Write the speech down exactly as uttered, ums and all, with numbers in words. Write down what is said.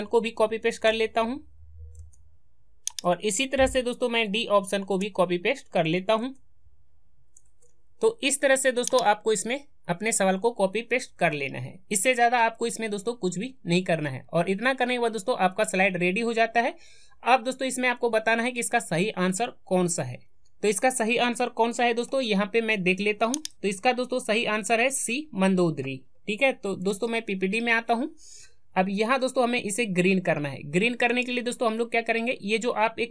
को भी copy paste कर लेता हूं और इसी तरह से दोस्तों मैं डी ऑप्शन को भी कॉपी पेस्ट कर लेता हूं। तो इस तरह से दोस्तों आपको इसमें अपने सवाल को कॉपी पेस्ट कर लेना है। इससे ज़्यादा आपको इसमें दोस्तों कुछ भी नहीं करना है और इतना करने के बाद दोस्तों आपका स्लाइड रेडी हो जाता है। अब दोस्तों इसमें आपको बताना है कि इसका सही आंसर कौन सा है। तो इसका सही आंसर कौन सा है दोस्तों, यहाँ पे मैं देख लेता हूँ। तो इसका दोस्तों सही आंसर है सी, मंदोदरी। ठीक है, तो दोस्तों मैं पीपीटी में आता हूँ। अब यहाँ दोस्तों हमें इसे ग्रीन करना है। ग्रीन करने के लिए दोस्तों हम लोग क्या करेंगे, ये जो आप एक